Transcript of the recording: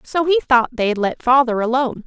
so he thought they'd let Father alone.